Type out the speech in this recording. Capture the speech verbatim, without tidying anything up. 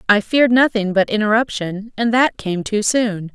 I feared nothing but interruption, and that came too soon.